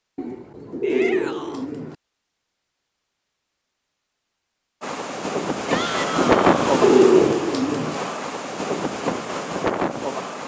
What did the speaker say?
Hold on. Hold on.